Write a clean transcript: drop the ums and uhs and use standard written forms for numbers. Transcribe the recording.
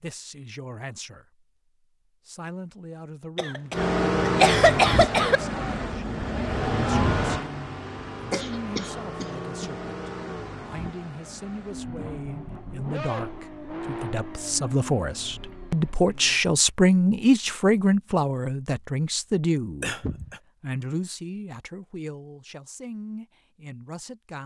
This is your answer. Silently out of the room. Finding his sinuous way in the dark to the depths of the forest. The porch shall spring each fragrant flower that drinks the dew, and Lucy at her wheel shall sing in russet gown.